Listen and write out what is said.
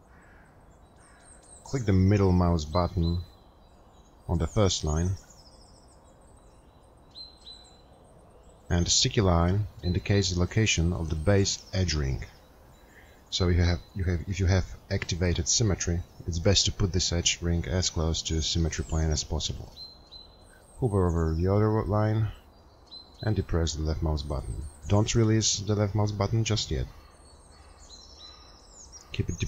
Click the middle mouse button on the first line, and the sticky line indicates the location of the base edge ring. So if you have activated symmetry, it's best to put this edge ring as close to the symmetry plane as possible. Hover over the other line and depress the left mouse button. Don't release the left mouse button just yet. Keep it